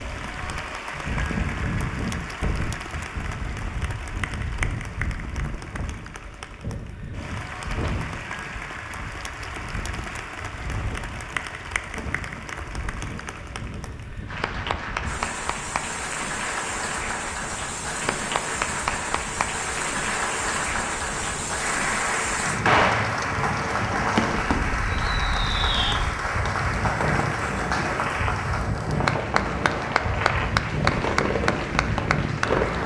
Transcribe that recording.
(no speech)